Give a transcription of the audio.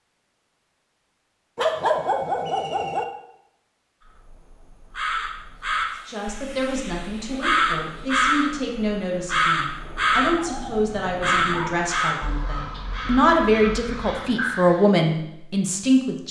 Just that there was nothing to wait for. They seemed to take no notice of me. I don't suppose that I was even addressed by one of them. Not a very difficult feat for a woman instinct with